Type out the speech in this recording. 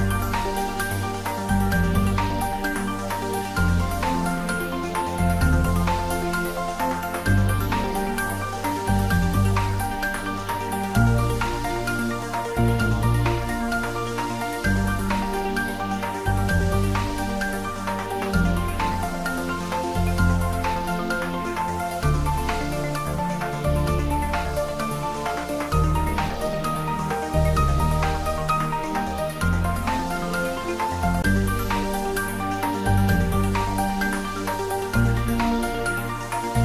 (no speech)